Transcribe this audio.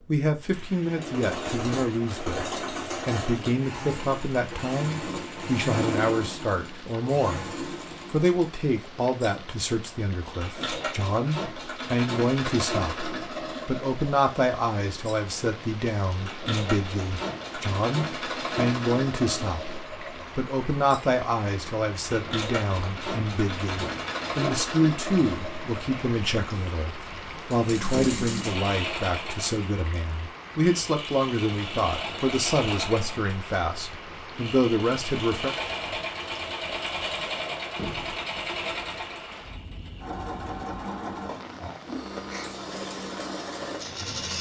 We have 15 minutes yet to win or lose this, and if we gain the cliff top in that time, we shall have an hour's start, or more, for they will take all that to search the undercliff. John, I am going to stop, but open not thy eyes till I have set thee down and bid thee. John, I am going to stop, but open not thy eyes till I have set thee down and bid thee. And the screw, too, will keep them in check a little, while they try to bring the life back to so good a man. We had slept longer than we thought, for the sun was westering fast, and though the rest had refreshed...